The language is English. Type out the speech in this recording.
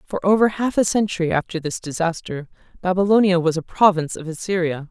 For over half a century after this disaster, Babylonia was a province of Assyria.